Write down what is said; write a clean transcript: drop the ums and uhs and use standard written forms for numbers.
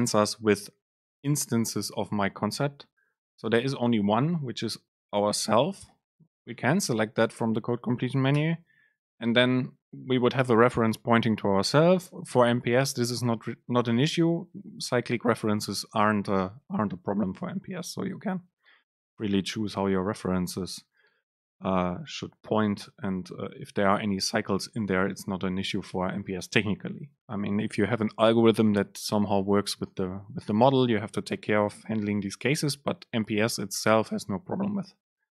us with instances of my concept. So there is only one, which is ourself. We can select that from the code completion menu, and then we would have a reference pointing to ourselves. For MPS, this is not an issue. Cyclic references aren't a problem for MPS, so you can really choose how your references should point, and if there are any cycles in there, it's not an issue for MPS technically. I mean, if you have an algorithm that somehow works with the model, you have to take care of handling these cases, but MPS itself has no problem with